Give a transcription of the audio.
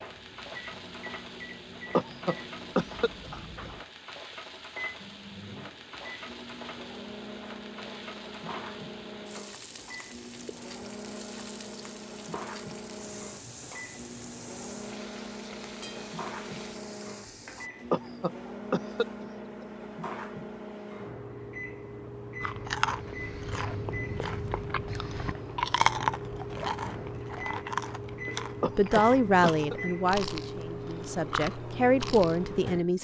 But Dolly rallied and wisely changing the subject, carried war into the enemy's